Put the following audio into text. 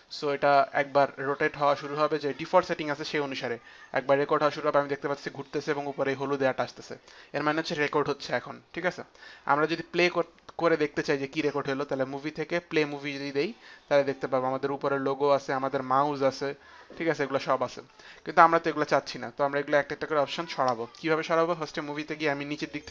So এটা একবার rotate হওয়া শুরু হবে, যে ডিফল্ট সেটিং আছে সেই অনুসারে একবার রেকর্ড হওয়া শুরু হবে। আমি দেখতে পাচ্ছি ঘুরতেছে এবং উপরে হলুদে আট আসতেছে, এর মানে হচ্ছে রেকর্ড হচ্ছে এখন। ঠিক আছে, আমরা যদি প্লে করে দেখতে চাই যে কি রেকর্ড হলো, তাহলে মুভি থেকে প্লে মুভি যদি দেই তাহলে দেখতে পাবো আমাদের উপরে লোগো আছে, আমাদের মাউস আছে, ঠিক আছে, এগুলো সব আছে। কিন্তু আমরা তো এগুলো চাচ্ছি না, তো আমরা এগুলো একটা একটা করে অপশন সরাবো। কিভাবে সরাবো? ফার্স্টে মুভিতে গিয়ে আমি নিচের দিক